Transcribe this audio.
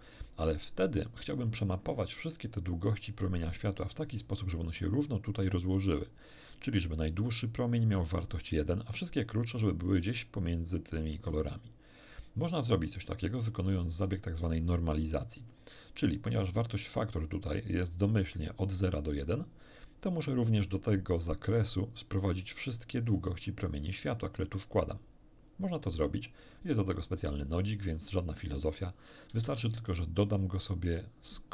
Ale wtedy chciałbym przemapować wszystkie te długości promienia światła w taki sposób, żeby one się równo tutaj rozłożyły. Czyli żeby najdłuższy promień miał wartość 1, a wszystkie krótsze, żeby były gdzieś pomiędzy tymi kolorami. Można zrobić coś takiego, wykonując zabieg tak zwanej normalizacji. Czyli ponieważ wartość faktor tutaj jest domyślnie od 0 do 1, to muszę również do tego zakresu sprowadzić wszystkie długości promieni światła, które tu wkładam. Można to zrobić, jest do tego specjalny nodzik, więc żadna filozofia. Wystarczy tylko, że dodam go sobie z